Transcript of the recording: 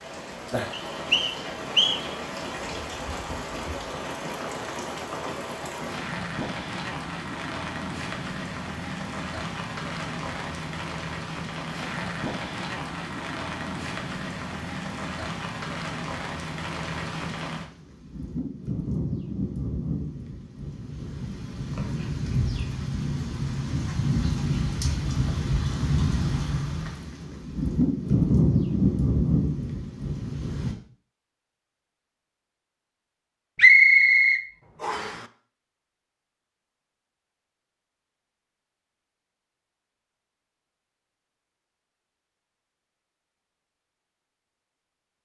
Nah,